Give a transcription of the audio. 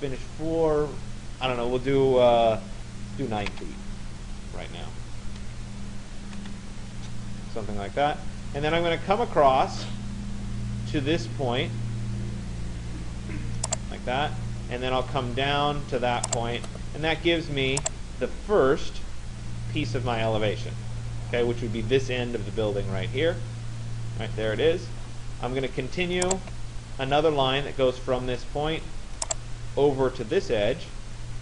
finish floor. I don't know. We'll do 9 feet right now, something like that. And then I'm going to come across to this point, like that, and then I'll come down to that point, and that gives me the first piece of my elevation, okay, which would be this end of the building right here. Right there it is. I'm going to continue another line that goes from this point over to this edge,